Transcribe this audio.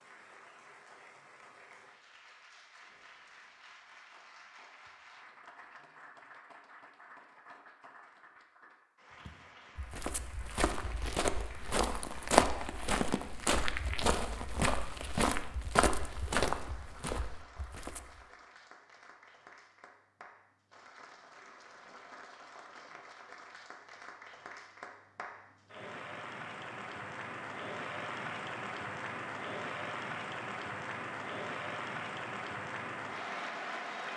(no speech)